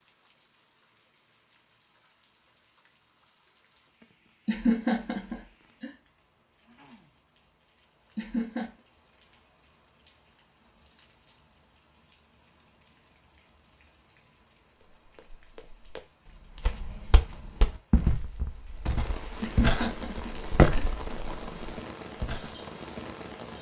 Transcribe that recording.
(no speech)